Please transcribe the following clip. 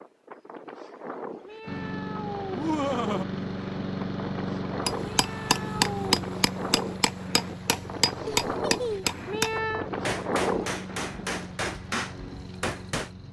(no speech)